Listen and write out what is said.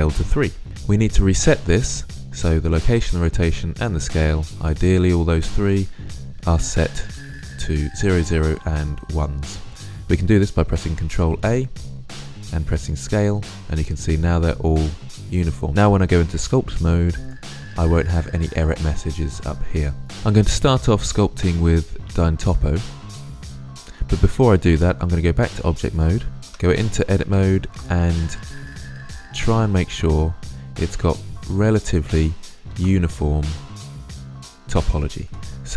scale to 3. We need to reset this, so the location, the rotation and the scale, ideally all those three, are set to 0, 0 and 1s. We can do this by pressing Ctrl A and pressing scale, and you can see now they're all uniform. Now when I go into sculpt mode, I won't have any error messages up here. I'm going to start off sculpting with Dyntopo, but before I do that I'm going to go back to object mode, go into edit mode and try and make sure it's got relatively uniform topology.